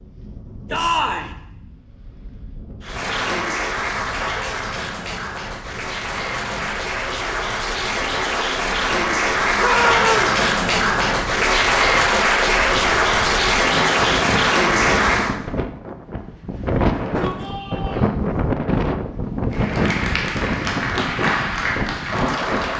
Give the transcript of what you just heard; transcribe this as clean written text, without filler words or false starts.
Die!